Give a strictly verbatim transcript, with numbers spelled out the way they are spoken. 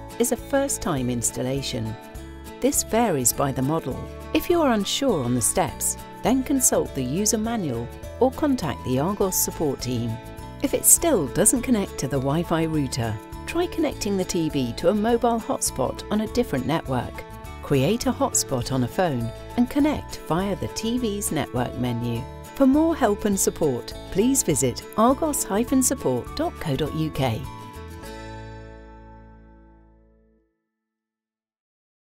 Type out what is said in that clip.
is a first-time installation. This varies by the model. If you are unsure on the steps, then consult the user manual or contact the Argos support team. If it still doesn't connect to the Wi-Fi router, try connecting the T V to a mobile hotspot on a different network. Create a hotspot on a phone and connect via the T V's network menu. For more help and support, please visit argos dash support dot co dot U K.